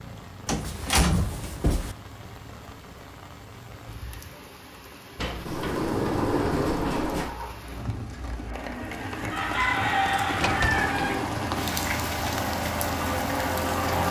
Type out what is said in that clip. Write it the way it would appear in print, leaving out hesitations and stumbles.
(no speech)